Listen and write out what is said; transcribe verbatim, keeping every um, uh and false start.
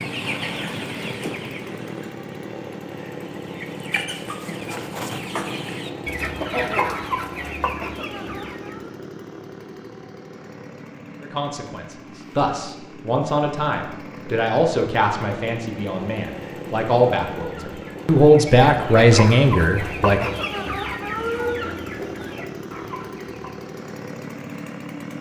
Consequences. Thus, once on a time, did I also cast my fancy beyond man, like all backworlds. Who holds back rising anger, like...